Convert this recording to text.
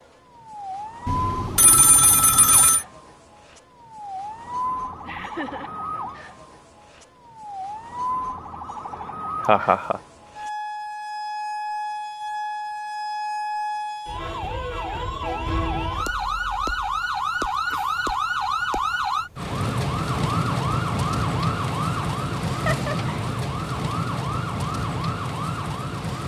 Hahaha.